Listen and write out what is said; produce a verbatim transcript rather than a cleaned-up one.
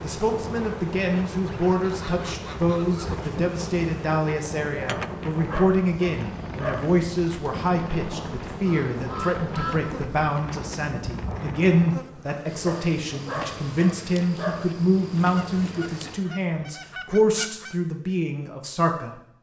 The spokesmen of the gangs whose borders touched those of the devastated Dalias area were reporting again, and their voices were high-pitched with fear that threatened to break the bounds of sanity. Again, that exultation which convinced him he could move mountains with his two hands coursed through the being of Sarka.